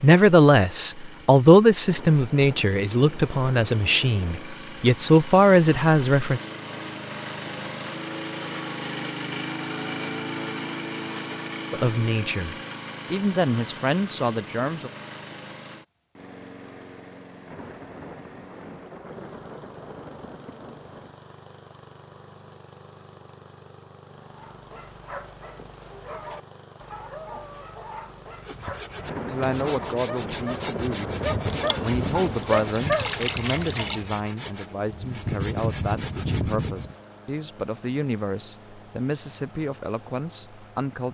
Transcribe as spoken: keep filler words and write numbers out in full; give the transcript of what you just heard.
Nevertheless, although this system of nature is looked upon as a machine, yet so far as it has reference of nature. Even then, his friends saw the germs of Till I know what God will choose to do. When he told the brethren, they commended his design and advised him to carry out that which he purposed. But of the universe, the Mississippi of eloquence, uncultivated